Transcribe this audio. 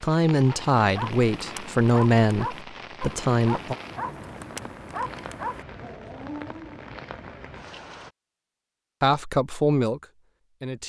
Time and tide wait for no man. The time... Half cup full milk in a tea